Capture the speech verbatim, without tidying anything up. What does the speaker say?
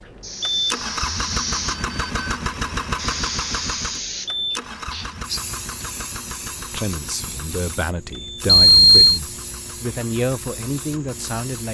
Clemency and urbanity died in Britain. With an ear for anything that sounded like